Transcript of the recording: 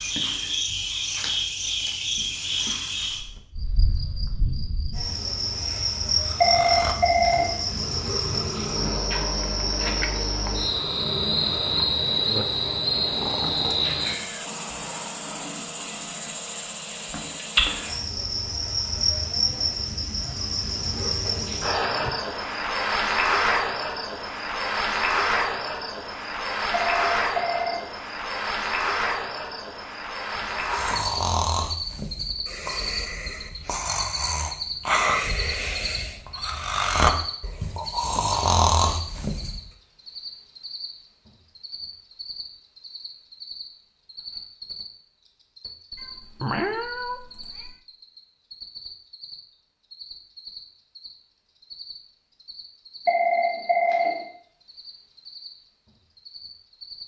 (no speech)